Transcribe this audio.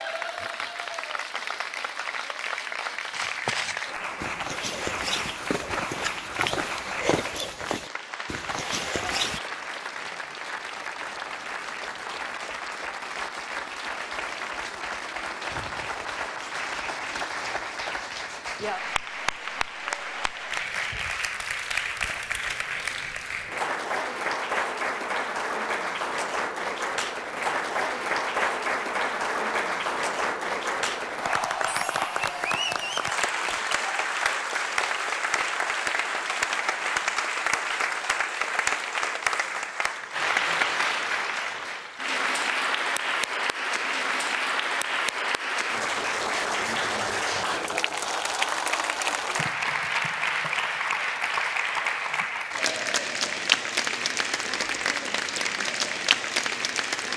Ja.